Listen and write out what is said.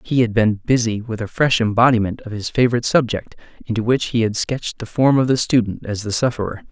He had been busy with a fresh embodiment of his favorite subject, into which he had sketched the form of the student as the sufferer.